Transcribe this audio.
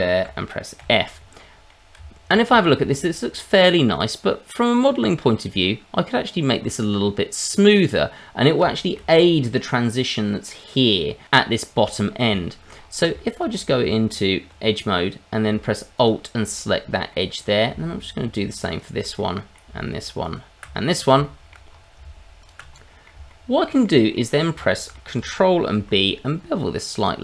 there and press F. And if I have a look at this, this looks fairly nice, but from a modelling point of view, I could actually make this a little bit smoother, and it will actually aid the transition that's here at this bottom end. So if I just go into edge mode and then press Alt and select that edge there, and then I'm just going to do the same for this one and this one and this one. What I can do is then press Control and B and bevel this slightly.